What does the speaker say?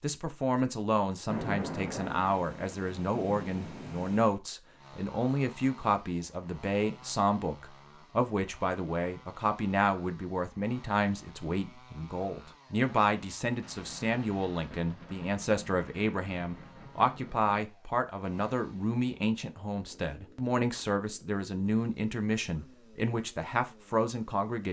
This performance alone sometimes takes an hour, as there is no organ nor notes, and only a few copies of the Bay Psalmbook, of which, by the way, a copy now would be worth many times its weight in gold. Nearby, descendants of Samuel Lincoln, the ancestor of Abraham, occupy part of another roomy ancient homestead. Morning service, there is a noon intermission, in which the half-frozen congregation